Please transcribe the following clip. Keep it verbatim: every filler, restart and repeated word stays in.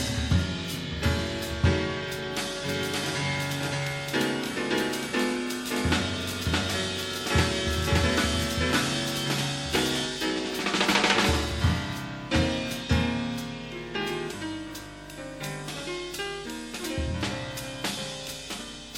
(no speech)